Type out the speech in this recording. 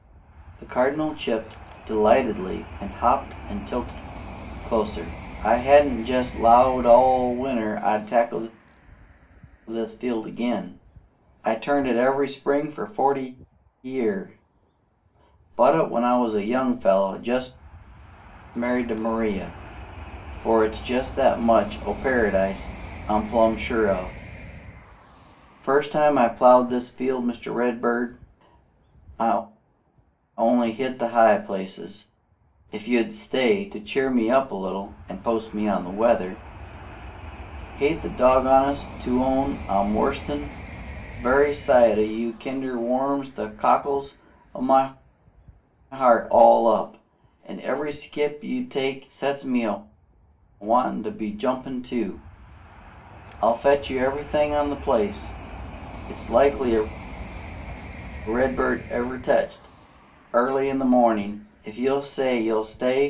The Cardinal chipped delightedly and hopped and tilted closer. I hadn't just 'lowed all winter I'd tackle this field again. I turned it every spring for 40 year. Bought it when I was a young fellow, just married to Maria, for it's just that much o' paradise I'm plumb sure of. First time I plowed this field, Mr. Redbird, I only hit the high places. If you'd stay to cheer me up a little and post me on the weather. Hate the doggonest to own I'm worstin' very sight of you kinder warms the cockles of my heart all up, and every skip you take sets me a wantin' to be jumpin' too. I'll fetch you everything on the place. It's likely a redbird ever touched early in the morning. If you'll say you'll stay